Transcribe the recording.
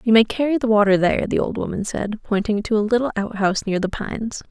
"You may carry the water there," the old woman said, pointing to a little outhouse near the pines.